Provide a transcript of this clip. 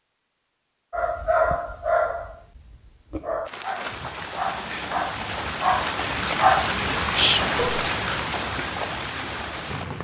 (no speech)